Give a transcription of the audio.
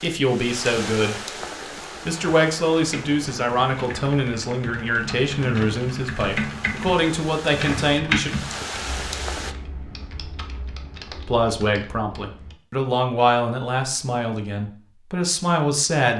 If you'll be so good. Mr. Wag slowly subdues his ironical tone and his lingering irritation and resumes his pipe. According to what they contain, we should... Blahs Wag promptly. For a long while and at last smiled again. But his smile was sad.